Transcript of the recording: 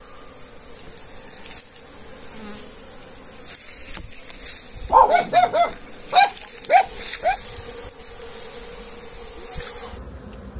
(no speech)